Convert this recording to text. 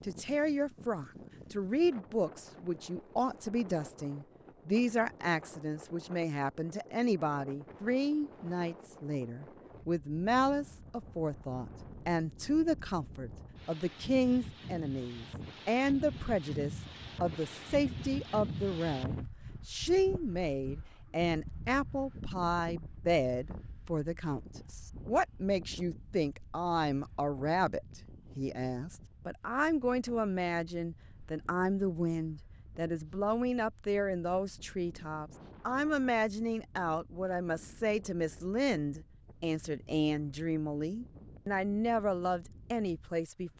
to tear your frock, to read books which you ought to be dusting. These are accidents which may happen to anybody. 3 nights later, with malice aforethought, and to the comfort of the king's enemies, and the prejudice of the safety of the realm, she made an apple pie bed for the Countess. "What makes you think I'm a rabbit?" he asked. "But I'm going to imagine that I'm the wind that is blowing up there in those treetops. I'm imagining out what I must say to Miss Lind," answered Anne dreamily. "And I never loved any place before.